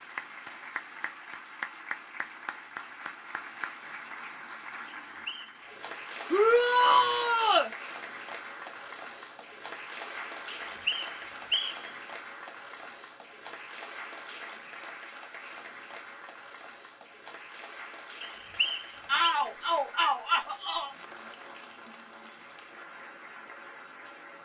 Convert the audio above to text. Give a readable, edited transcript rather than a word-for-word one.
(no speech)